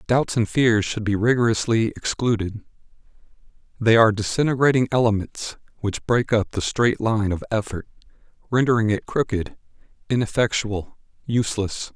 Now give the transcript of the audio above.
Doubts and fears should be rigorously excluded. They are disintegrating elements which break up the straight line of effort, rendering it crooked, ineffectual, useless.